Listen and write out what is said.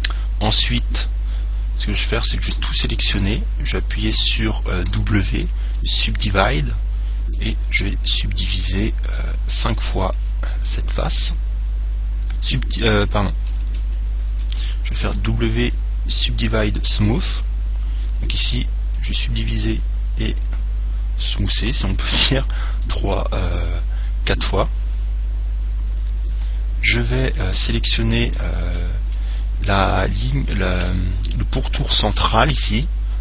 Ensuite, ce que je vais faire, c'est que je vais tout sélectionner. Je vais appuyer sur W, Subdivide, et je vais subdiviser 5 fois cette face. Je vais faire W Subdivide Smooth. Donc ici, je vais subdiviser et smoother, si on peut dire, 4 fois. Je vais sélectionner la ligne, le pourtour central ici.